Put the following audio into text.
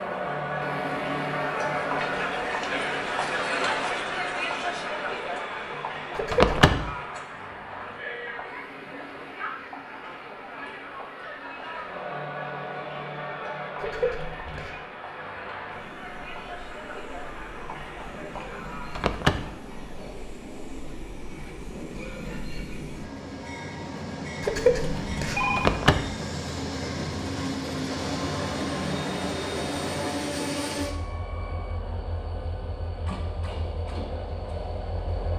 (no speech)